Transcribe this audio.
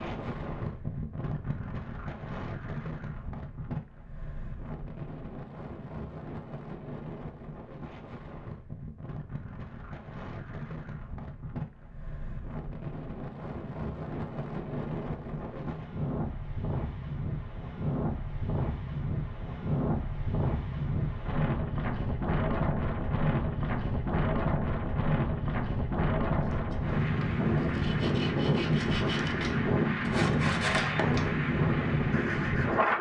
(no speech)